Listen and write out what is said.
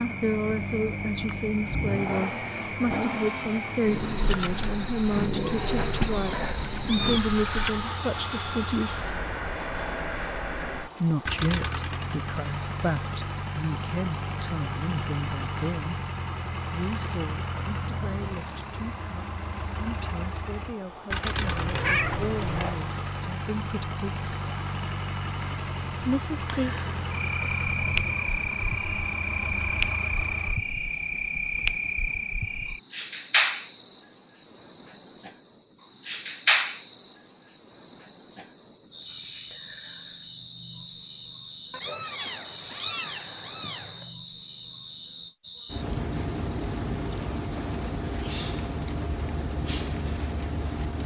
There are also, as you see, Miss Grayroy must have heard some very pressing matter on her mind to attempt to write and send a message under such difficulties." "Not yet," he cried, "but you cannot tell me anything about them." We saw that Mr. Gray licked 2 cups and turned toward the alcove at large with all knew to have been critical. Mrs.